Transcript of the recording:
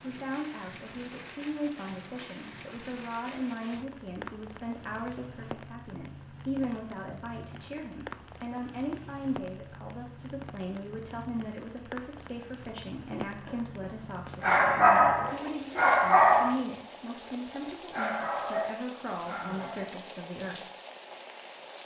We found out that he was exceedingly fond of fishing, that with a rod and line in his hand he would spend hours of perfect happiness, even without a bite to cheer him, and on any fine day that called us to the plain we would tell him that it was a perfect day for fishing and ask him to let us off so that he would exist then like the meanest, most contemptible insect that ever crawled on the surface of the earth.